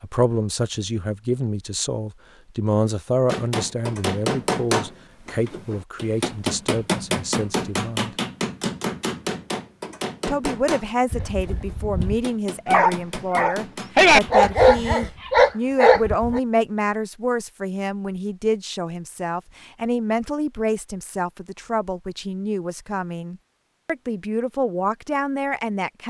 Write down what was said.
A problem such as you have given me to solve demands a thorough understanding of every cause capable of creating disturbance in a sensitive mind. Toby would have hesitated before meeting his angry employer, but that he knew it would only make matters worse for him when he did show himself, and he mentally braced himself for the trouble which he knew was coming. Perfectly beautiful walk down there, and that